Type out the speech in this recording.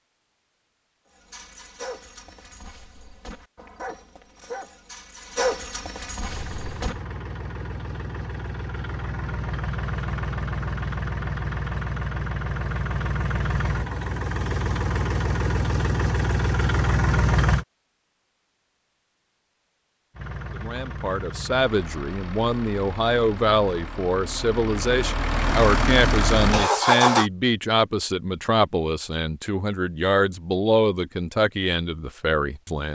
The rampart of savagery and won the Ohio Valley for civilization. Our camp is on the sandy beach opposite Metropolis and 200 yards below the Kentucky end of the ferry land.